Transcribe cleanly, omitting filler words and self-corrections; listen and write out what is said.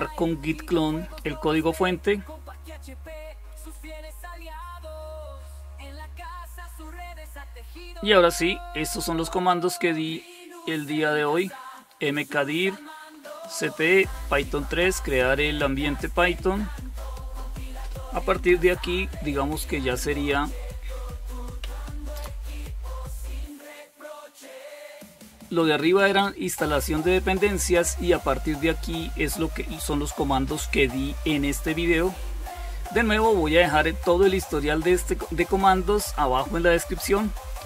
con git clone el código fuente. Y ahora sí, estos son los comandos que di el día de hoy. mkdir cp python 3, crear el ambiente Python. A partir de aquí, digamos que ya sería lo de arriba, era instalación de dependencias, y a partir de aquí es lo que son los comandos que di en este video. De nuevo voy a dejar todo el historial de comandos abajo en la descripción.